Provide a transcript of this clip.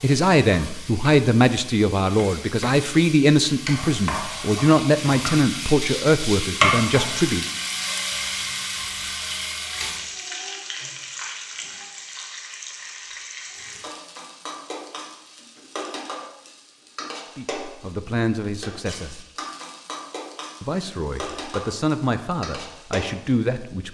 It is I, then, who hide the majesty of our Lord, because I free the innocent from prison, or do not let my tenant torture earth-workers with unjust tribute. Of the plans of his successor. Viceroy, but the son of my father, I should do that which